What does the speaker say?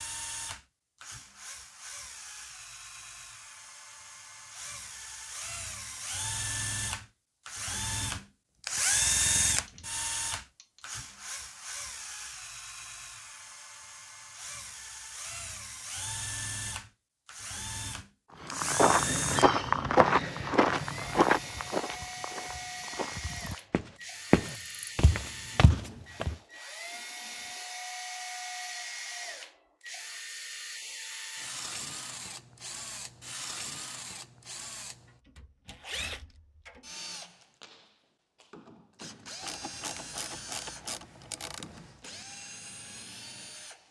(no speech)